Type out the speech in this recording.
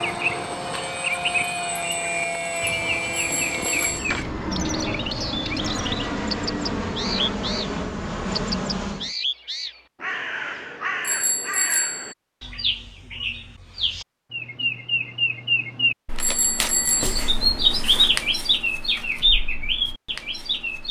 (no speech)